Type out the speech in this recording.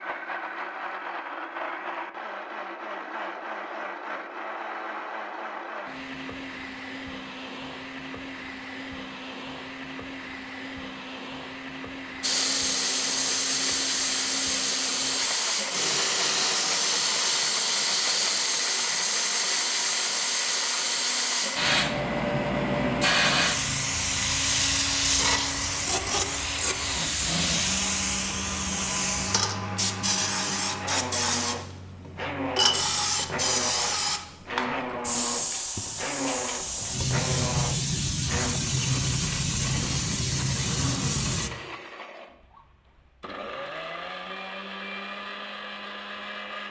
(no speech)